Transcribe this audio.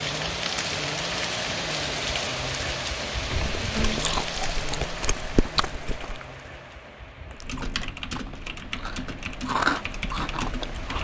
(no speech)